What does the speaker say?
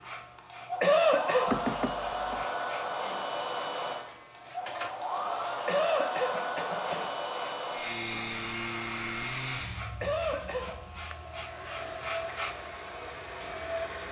(no speech)